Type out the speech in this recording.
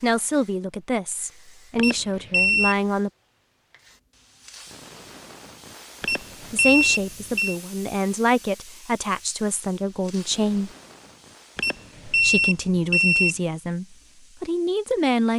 Now Sylvie, look at this. And he showed her, lying on the same shape as the blue one, and like it, attached to a slender golden chain. She continued with enthusiasm. But he needs a man like